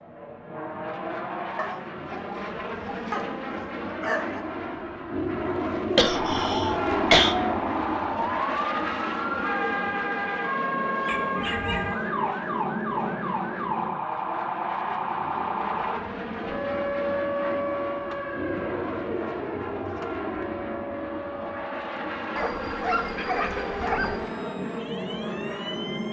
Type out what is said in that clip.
(no speech)